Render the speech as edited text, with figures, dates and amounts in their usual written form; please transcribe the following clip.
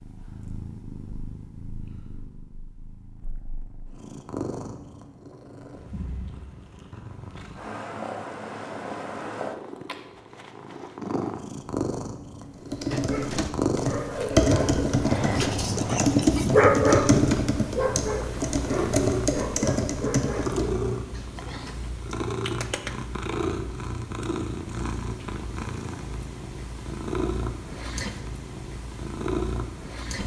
(no speech)